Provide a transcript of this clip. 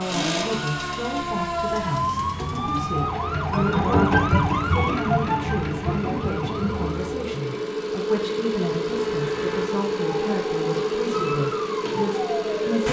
moving slowly back to the house. Sweet, sitting under the trees and engaged in conversation, of which even at a distance the desultory character was appreciable, was Miss